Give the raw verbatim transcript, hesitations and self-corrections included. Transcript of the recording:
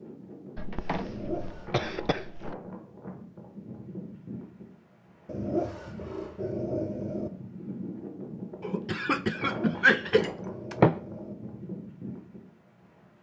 (no speech)